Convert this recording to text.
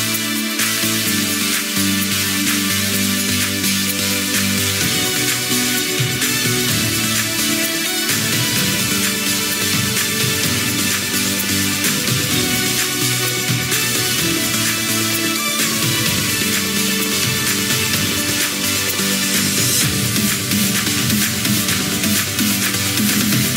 (no speech)